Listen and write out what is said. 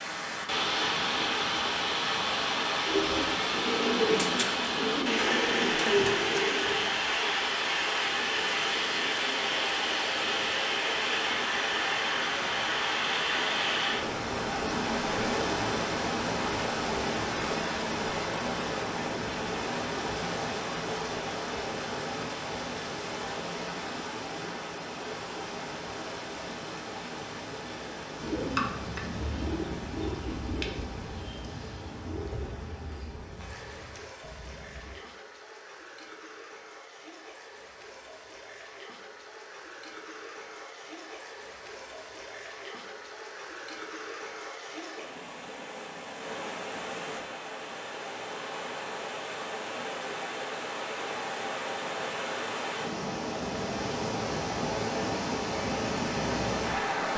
(no speech)